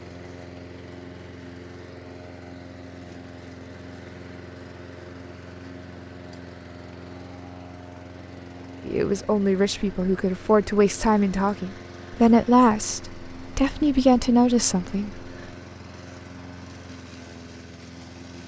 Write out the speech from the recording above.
It was only rich people who could afford to waste time in talking. Then at last, Daphne began to notice something.